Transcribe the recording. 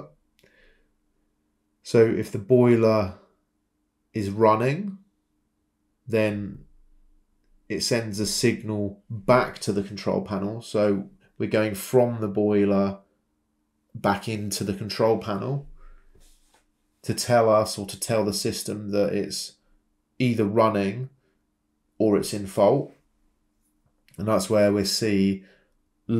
So if the boiler is running, then it sends a signal back to the control panel. So we're going from the boiler back into the control panel to tell us, or to tell the system, that it's either running or it's in fault. And that's where we see